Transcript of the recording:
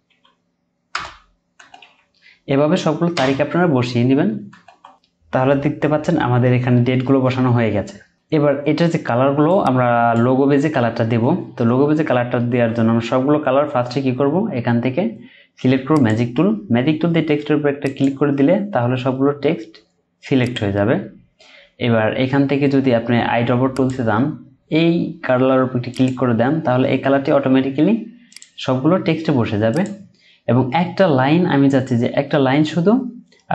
এভাবে সবগুলো তারিখ আপনারা বসিয়ে নেবেন। তাহলে দেখতে পাচ্ছেন আমাদের এখানে ডেটগুলো বসানো হয়ে গেছে। এবার এটার যে কালারগুলো আমরা লোগো বেজে কালারটা দেব। তো লোগো বেজে কালারটা দেওয়ার জন্য আমরা সবগুলো কালার ফার্স্টে কি করব, এখান থেকে সিলেক্ট করব ম্যাজিক টুল দিয়ে টেক্সটের উপর একটা ক্লিক করে দিলে তাহলে সবগুলো টেক্সট সিলেক্ট হয়ে যাবে। এবার এখান থেকে যদি আপনি আই রবট টুলসে যান, এই কালারের উপর একটি ক্লিক করে দেন তাহলে এই কালারটি অটোমেটিক্যালি সবগুলো টেক্সটে বসে যাবে। এবং একটা লাইন আমি চাচ্ছি যে একটা লাইন শুধু